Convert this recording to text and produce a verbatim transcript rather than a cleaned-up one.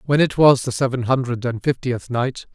When it was the seven hundred and fiftieth night,